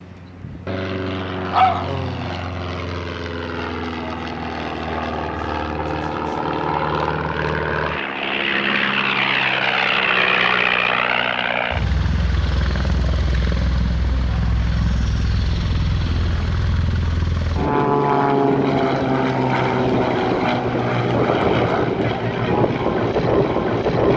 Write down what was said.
(no speech)